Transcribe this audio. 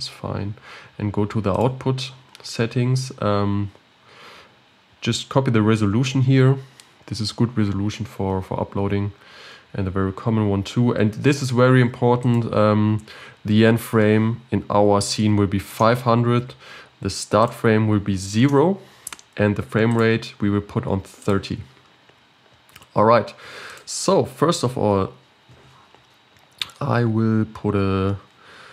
It's fine. And go to the output settings. Just copy the resolution here. This is good resolution for uploading, and a very common one too. And this is very important. The end frame in our scene will be 500. The start frame will be 0. And the frame rate we will put on 30. All right. So first of all, I will put a